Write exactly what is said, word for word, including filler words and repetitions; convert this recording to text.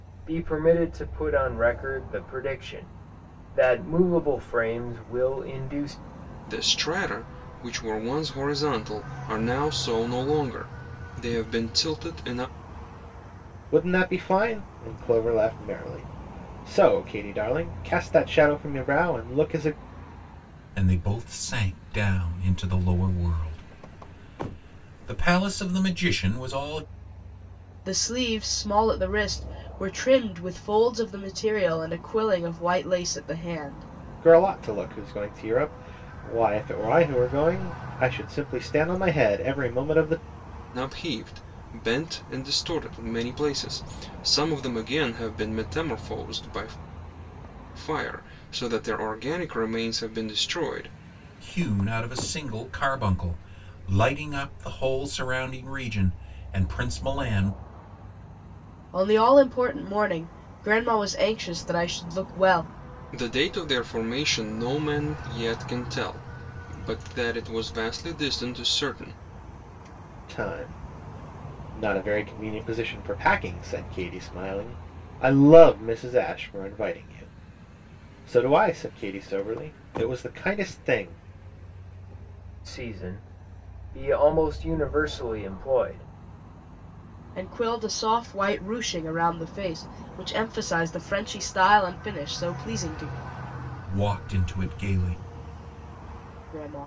be permitted to put on record the prediction that movable frames will induce. The strata, which were once horizontal, are now so no longer. They have been tilted and up. Wouldn't that be fine? And Clover laughed merrily. So, Katie darling, cast that shadow from your brow and look as if... And they both sank down into the lower world. The palace of the magician was all... The sleeves, small at the wrist, were trimmed with folds of the material and a quilling of white lace at the hand. Girl ought to look who's going to Europe. Why, if it were I who were going, I should simply stand on my head every moment of the... Upheaved, bent and distorted in many places. Some of them again have been metamorphosed by fire, so that their organic remains have been destroyed. Hewn out of a single carbuncle, lighting up the whole surrounding region, and Prince Milan... On the all-important morning, Grandma was anxious that I should look well. The date of their formation no man yet can tell, but that it was vastly distant is certain. Time. Not a very convenient position for packing, said Katie, smiling. I love Missus Ashe for inviting you. So do I, said Katie soberly. It was the kindest thing. Season. Be almost universally employed. And quilled a soft white ruching around the face, which emphasized the Frenchy style and finish so pleasing to me. Walked into it gaily. Grandma.